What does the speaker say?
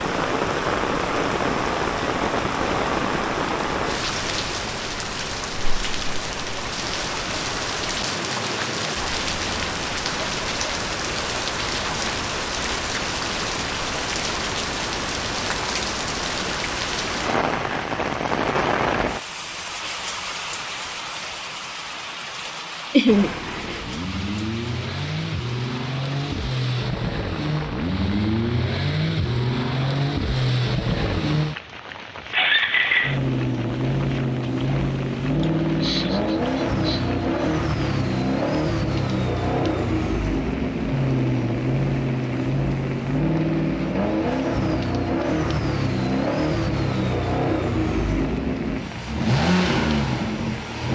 (no speech)